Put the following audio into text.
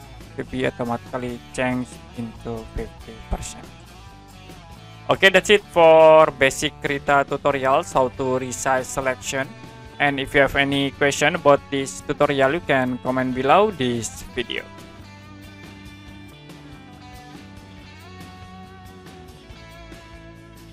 PV automatically change into 50%. Okay, that's it for basic Krita tutorials, how to resize selection. And if you have any question about this tutorial, you can comment below this video.